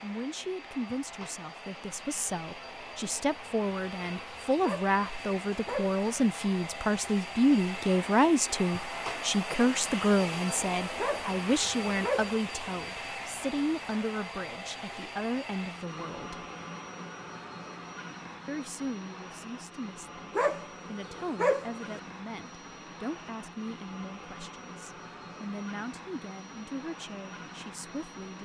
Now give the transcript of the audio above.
When she had convinced herself that this was so, she stepped forward and, full of wrath over the quarrels and feuds Parsley's beauty gave rise to, she cursed the girl and said, "I wish she were an ugly toad, sitting under a bridge at the other end of the world." Very soon you will cease to miss them, in a tone that evidently meant, "Don't ask me any more questions." And then mounting again into her chair, she swiftly